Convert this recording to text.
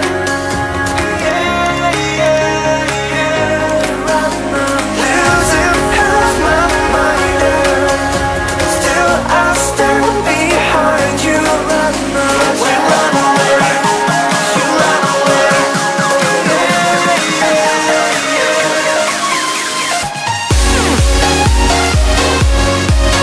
(no speech)